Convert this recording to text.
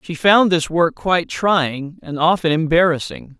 She found this work quite trying and often embarrassing.